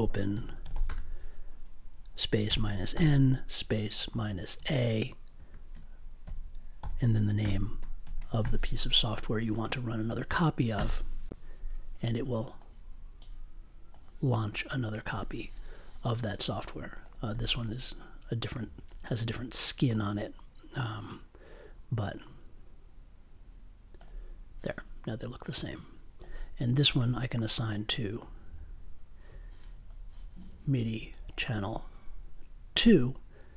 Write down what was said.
open space minus n space minus a, and then the name of the piece of software you want to run another copy of, and it will launch another copy of that software. This one is has a different skin on it, but there, now they look the same. And this one I can assign to MIDI channel 2,